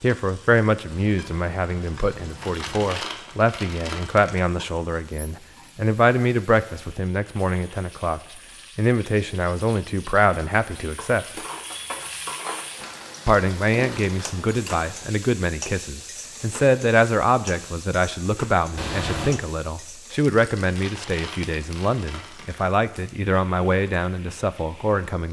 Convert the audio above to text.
Tearful was very much amused at my having been put into 44, laughed again, and clapped me on the shoulder again, and invited me to breakfast with him next morning at 10 o'clock, an invitation I was only too proud and happy to accept. Parting, my aunt gave me some good advice and a good many kisses, and said that as her object was that I should look about me and should think a little, she would recommend me to stay a few days in London, if I liked it, either on my way down into Suffolk or in coming